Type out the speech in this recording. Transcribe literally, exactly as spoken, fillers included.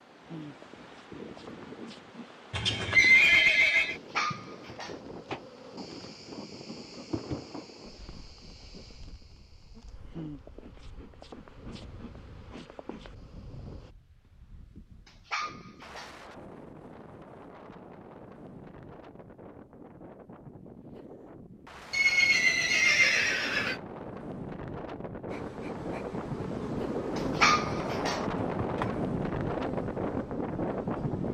(no speech)